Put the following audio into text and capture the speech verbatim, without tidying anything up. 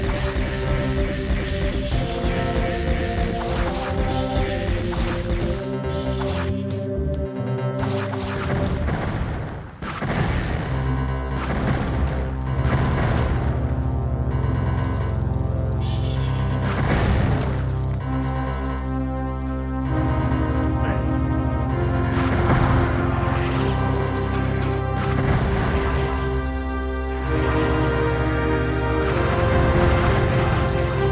(no speech)